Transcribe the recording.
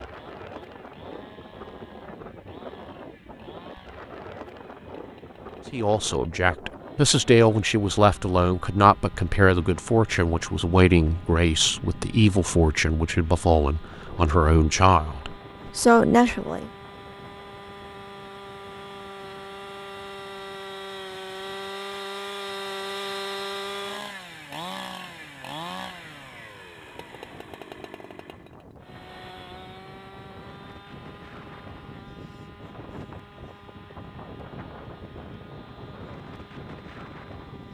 He also objected. Mrs. Dale, when she was left alone, could not but compare the good fortune which was awaiting Grace with the evil fortune which had befallen on her own child. So, naturally,